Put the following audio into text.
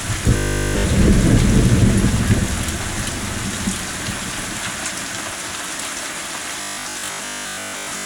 (no speech)